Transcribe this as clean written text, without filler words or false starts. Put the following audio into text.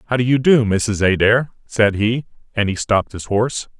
"How do you do, Mrs. Adair?" said he, and he stopped his horse.